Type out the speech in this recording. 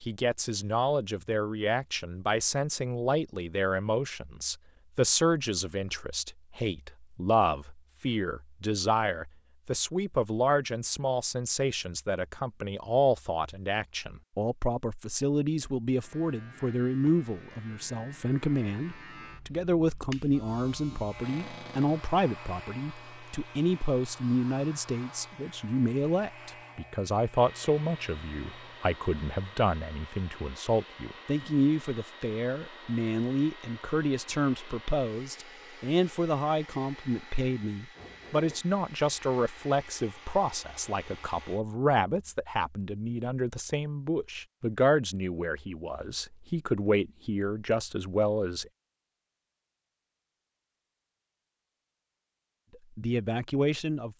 He gets his knowledge of their reaction by sensing lightly their emotions. The surges of interest, hate, love, fear, desire, the sweep of large and small sensations that accompany all thought and action. All proper facilities will be afforded for the removal of yourself and command, together with company arms and property, and all private property, to any post in the United States which you may elect. Because I thought so much of you, I couldn't have done anything to insult you. Thanking you for the fair, manly, and courteous terms proposed, and for the high compliment paid me. But it's not just a reflexive process like a couple of rabbits that happened to meet under the same bush. The guards knew where he was. He could wait here just as well as... The evacuation of